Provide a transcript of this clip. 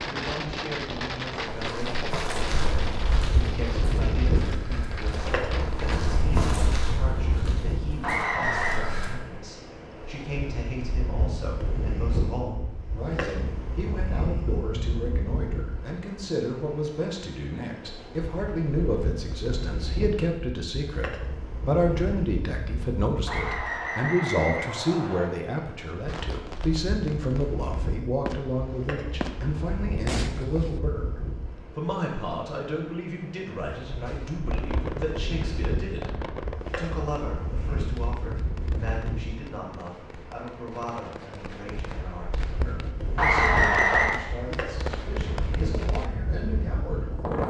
She came to hate him also, and most of all. Rising, he went out of doors to reconnoiter and consider what was best to do next. If Hartley knew of its existence, he had kept it a secret. But our German detective had noticed it and resolved to see where the aperture led to. Descending from the bluff, he walked along the ridge and finally entered the little burg. For my part, I don't believe you did write it, and I do believe that Shakespeare did. He took a lover, the first to offer, a man whom she did not love, out of bravado and rage in her heart. Started suspicion. He is a liar and a coward.